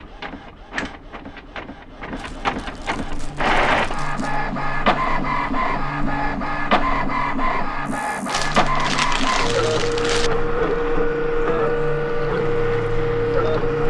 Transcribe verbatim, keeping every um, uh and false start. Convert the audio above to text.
(no speech)